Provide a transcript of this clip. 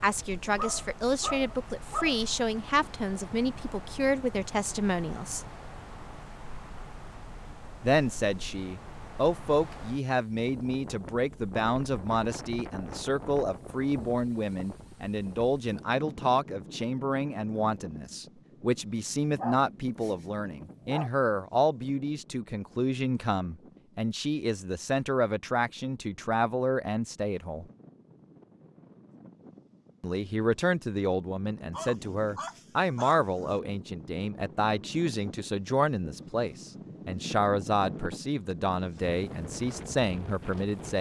Ask your druggist for illustrated booklet free showing halftones of many people cured with their testimonials. Then said she, O folk, ye have made me to break the bounds of modesty and the circle of free-born women, and indulge in idle talk of chambering and wantonness, which beseemeth not people of learning. In her all beauties to conclusion come, and she is the center of attraction to traveler and stay-at-home. He returned to the old woman and said to her, I marvel, O ancient dame, at thy choosing to sojourn in this place. And Shahrazad perceived the dawn of day and ceased saying her permitted say.